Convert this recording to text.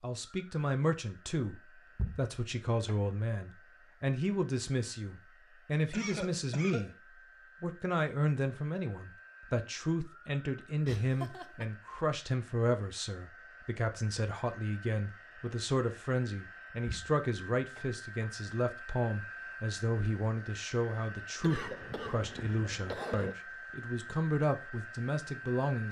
I'll speak to my merchant too, that's what she calls her old man, and he will dismiss you. And if he dismisses me, what can I earn then from anyone? That truth entered into him and crushed him forever, sir, the captain said hotly again, with a sort of frenzy, and he struck his right fist against his left palm, as though he wanted to show how the truth crushed Ilusha. It was cumbered up with domestic belongings